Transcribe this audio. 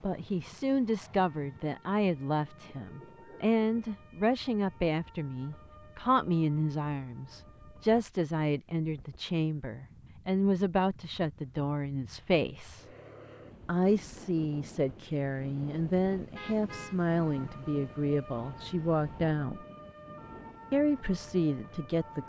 But he soon discovered that I had left him, and, rushing up after me, caught me in his arms just as I had entered the chamber, and was about to shut the door in his face. "I see," said Carrie, and then, half smiling to be agreeable, she walked out. Harry proceeded to get the